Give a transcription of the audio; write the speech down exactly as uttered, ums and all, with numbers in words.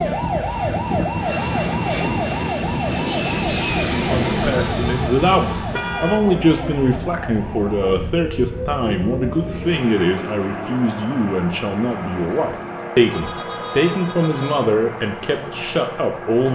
Fascinated with that one. I've only just been reflecting for the thirtieth time what a good thing it is I refused you and shall not be your wife. Taken. Taken from his mother and kept shut up all